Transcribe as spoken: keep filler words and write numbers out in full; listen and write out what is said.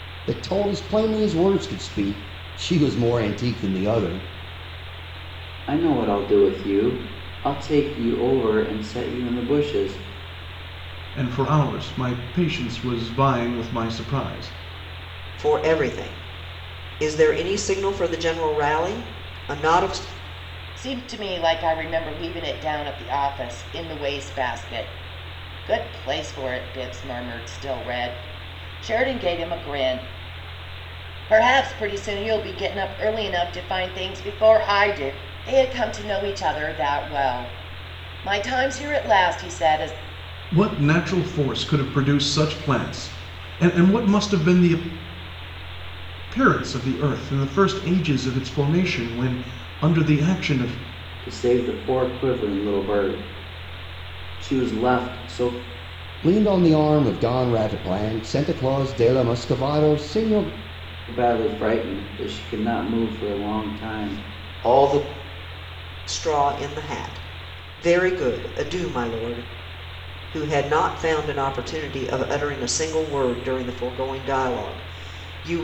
that told as plainly as words could speak she was more antique than the other. I know what I'll do with you. I'll take you over and set you in the bushes. And for hours my patience was vying with my surprise. For everything. Is there any signal for the general rally? A nod of... Seemed to me like I remember leaving it down at the office in the wastebasket. Good place for it, Bibbs murmured, still red. Sheridan gave him a grin. Perhaps pretty soon you'll be getting up early enough to find things before I do. They had come to know each other that well. My time's here at last, he said. As what natural force could have produced such plants? And, and what must have been the appearance of the earth in the first ages of its formation when, under the action of... To save the poor quivering little bird. She was left so... Leaned on the arm of Don Rataplan, Santa Claus de la Muscovado, Senor... Badly frightened that she could not move for a long time. All the straw in the hat. Very good. Adieu, my lord, who had not found an opportunity of uttering a single word during the foregoing dialogue.